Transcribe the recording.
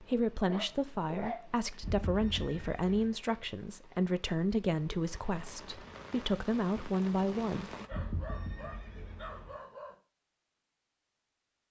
He replenished the fire, asked deferentially for any instructions, and returned again to his quest. He took them out one by one.